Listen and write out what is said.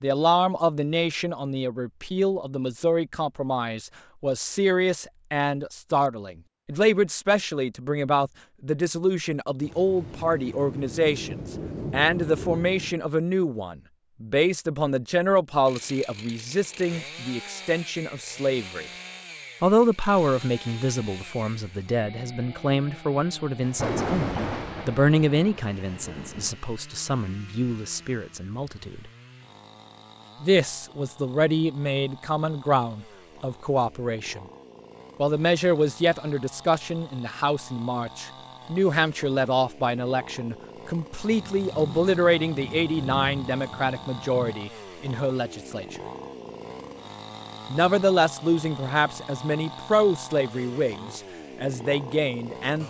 The alarm of the nation on the repeal of the Missouri Compromise was serious and startling. It labored specially to bring about the dissolution of the old party organizations and the formation of a new one, based upon the general policy of resisting the extension of slavery. Although the power of making visible the forms of the dead has been claimed for one sort of incense only, the burning of any kind of incense is supposed to summon viewless spirits in multitude. This was the ready-made common ground of cooperation. While the measure was yet under discussion in the House in March, New Hampshire led off by an election completely obliterating the 89 Democratic majority in her legislature. Nevertheless losing perhaps as many pro-slavery Whigs as they gained and